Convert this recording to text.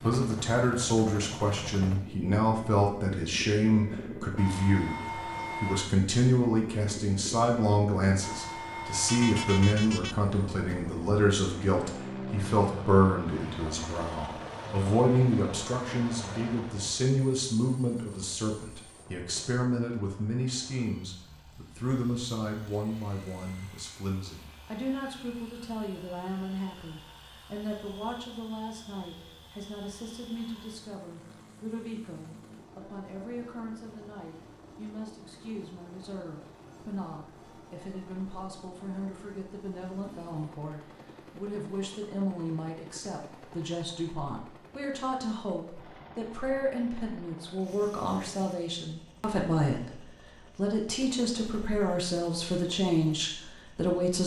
Because of the tattered soldier's question, he now felt that his shame could be viewed. He was continually casting sidelong glances to see if the men were contemplating the letters of guilt he felt burned into his brow. Avoiding the obstructions aided the sinuous movement of the serpent. He experimented with many schemes, but threw them aside one by one as flimsy. I do not scruple to tell you that I am unhappy, and that the watch of the last night has not assisted me to discover Ludovico. Upon every occurrence of the night, you must excuse my reserve. Bernard, if it had been possible for him to forget the benevolent Valancourt, would have wished that Emily might accept the just Dupont. We are taught to hope that prayer and penitence will work our salvation. Profit by it. Let it teach us to prepare ourselves for the change that awaits us